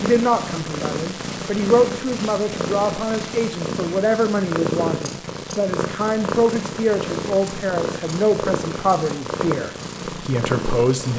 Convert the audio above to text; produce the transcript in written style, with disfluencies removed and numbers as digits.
He did not come from London, but he wrote to his mother to draw upon his agent for whatever money was wanted, so that his kind throated spirit to his old parents had no pressing poverty to fear. He interposed in